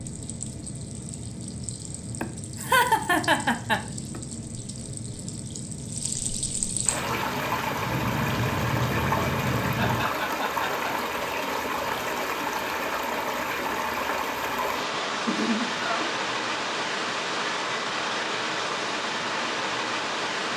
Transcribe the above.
(no speech)